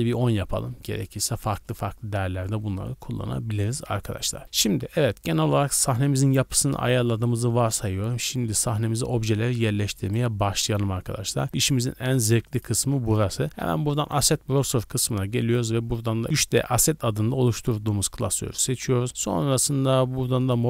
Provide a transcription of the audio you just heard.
bir 10 yapalım. Gerekirse farklı değerlerde bunları kullanabiliriz arkadaşlar. Şimdi evet, genel olarak sahnemizin yapısını ayarladığımızı varsayıyorum. Şimdi sahnemize objeleri yerleştirmeye başlayalım arkadaşlar. İşimizin en zevkli kısmı burası. Hemen buradan Asset Browser kısmına geliyoruz ve buradan da 3D Asset adında oluşturduğumuz klasörü seçiyoruz. Sonrasında buradan da